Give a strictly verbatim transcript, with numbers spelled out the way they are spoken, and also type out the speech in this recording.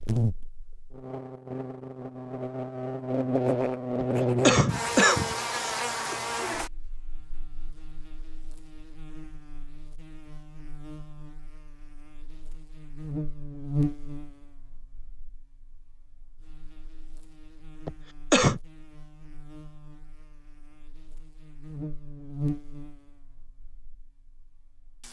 (no speech)